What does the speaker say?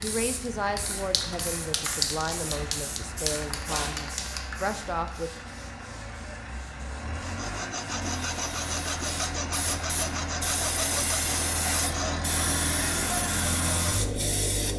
He raised his eyes towards heaven with a sublime emotion of despair and calmness, brushed off with